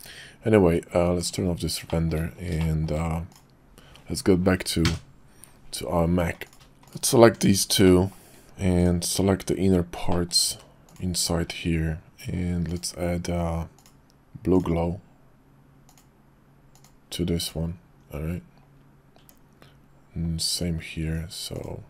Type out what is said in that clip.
Anyway, let's turn off this render and let's go back to our Mac. Let's select these two and select the inner parts inside here, and let's add blue glow to this one. All right, and same here. So